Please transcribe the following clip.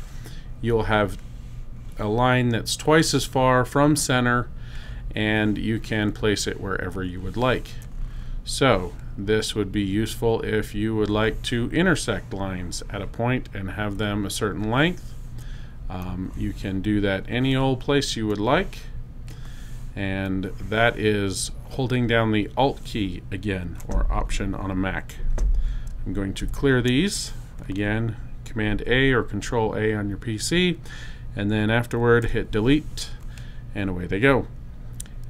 you'll have a line that's twice as far from center, and you can place it wherever you would like. So this would be useful if you would like to intersect lines at a point and have them a certain length. You can do that any old place you would like, and that is holding down the Alt key again, or Option on a Mac. I'm going to clear these again, Command A or Control A on your PC, and then afterward hit delete, and away they go.